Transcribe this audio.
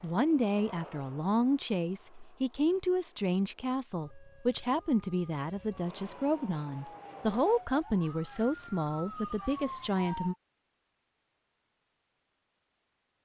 One day, after a long chase, he came to a strange castle, which happened to be that of the Duchess Grognon. The whole company were so small that the biggest giant